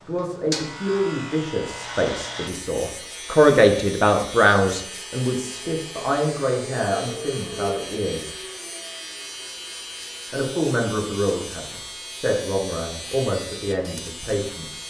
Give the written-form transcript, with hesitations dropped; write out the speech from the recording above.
It was a peculiarly vicious face that he saw, corrugated about brows and with stiff iron grey hair untrimmed about its ears. And a full member of the royal family, said Romerin, almost at the end of his patience.